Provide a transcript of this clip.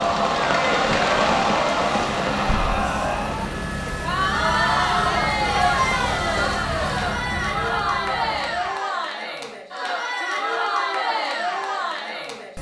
(no speech)